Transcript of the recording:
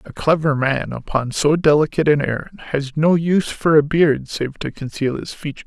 A clever man, upon so delicate an errand, has no use for a beard save to conceal his features.